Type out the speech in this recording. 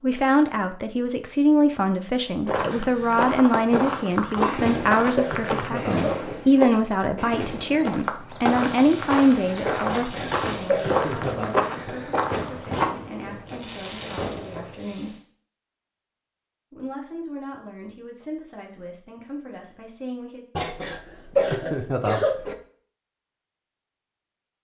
We found out that he was exceedingly fond of fishing, that with a rod and line in his hand he would spend hours of perfect happiness, even without a bite to cheer him, and on any fine day that called us to and ask him to go to shop for the afternoon. When lessons were not learned, he would sympathize with and comfort us by saying we could